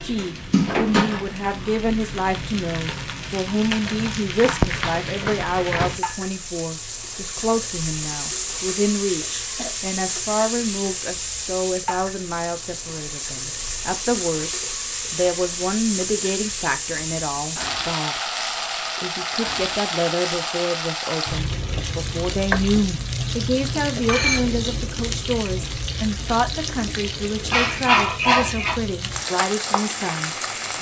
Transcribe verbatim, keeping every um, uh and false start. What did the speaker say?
She, whom he would have given his life to know, for whom indeed he risked his life every hour of the twenty four, was close to him now, within reach, and as far removed as though a thousand miles separated them. At the worst, there was one mitigating factor in it all: God. If he could get that letter before it was opened, before they knew! They gazed out of the open windows of the coach doors, and thought the country through which they travelled ever so pretty, brightest in the sun.